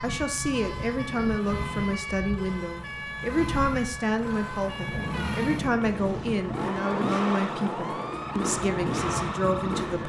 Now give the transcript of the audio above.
I shall see it every time I look from my study window, every time I stand in my pulpit, every time I go in and out among my people. Misgivings as he drove into the